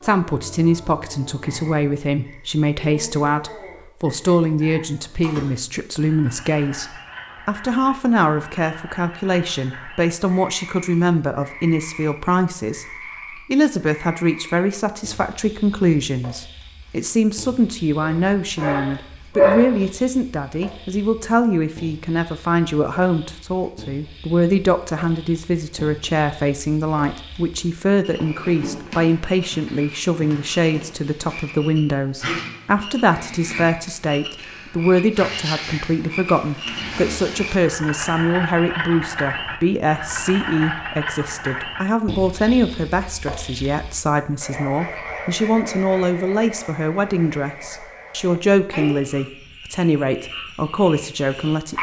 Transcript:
Sam put it in his pocket and took it away with him, she made haste to add, forestalling the urgent appeal in Miss Tripp's luminous gaze. After half an hour of careful calculation, based on what she could remember of Innisfield prices, Elizabeth had reached very satisfactory conclusions. "It seems sudden to you, I know," she murmured, "but really it isn't, Daddy, as he will tell you if he can ever find you at home to talk to." The worthy doctor handed his visitor a chair facing the light, which he further increased by impatiently shoving the shades to the top of the windows. After that, it is fair to state, the worthy doctor had completely forgotten that such a person as Samuel Herrick Brewster, B.Sc.E., existed. "I haven't bought any of her best dresses yet," sighed Mrs. North, "and she wants an all-over lace for her wedding dress." "You're joking, Lizzie. At any rate, I'll call it a joke and let it